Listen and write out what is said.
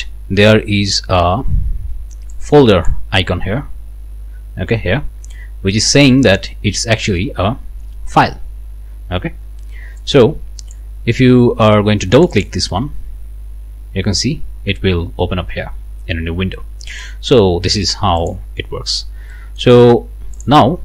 there is a folder icon here, okay, here, which is saying that it's actually a file. Okay, so if you are going to double click this one, you can see it will open up here in a new window. So this is how it works. So now